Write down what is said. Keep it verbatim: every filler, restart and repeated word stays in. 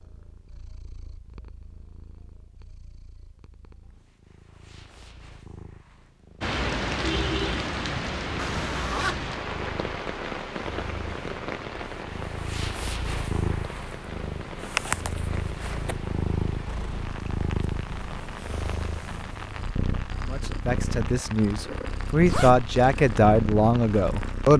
Vexed at this news, for he thought Jack had died long ago.